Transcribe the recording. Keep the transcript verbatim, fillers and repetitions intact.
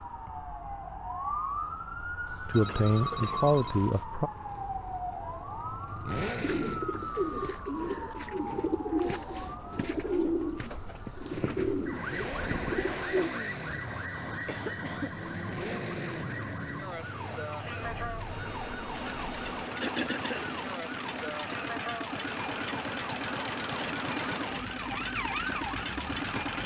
to obtain equality of pro